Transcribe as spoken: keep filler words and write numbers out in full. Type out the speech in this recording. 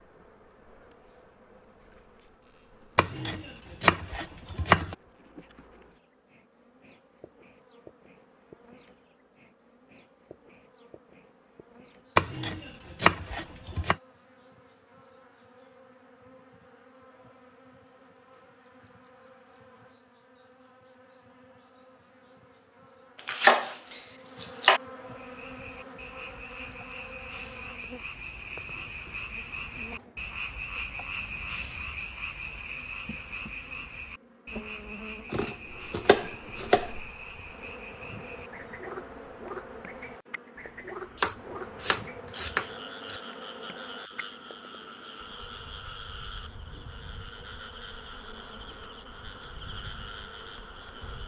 (no speech)